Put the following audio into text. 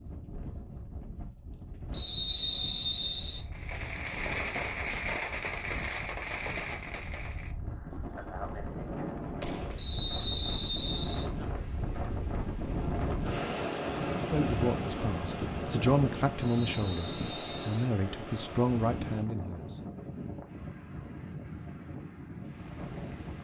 As the baby walked past, Sir John clapped him on the shoulder, while Mary took his strong right hand in hers.